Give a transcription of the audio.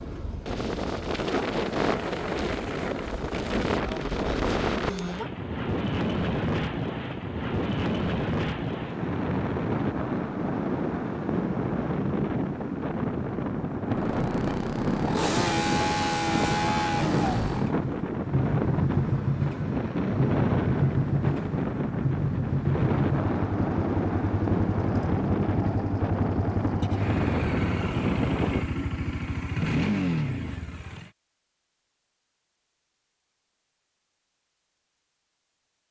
(no speech)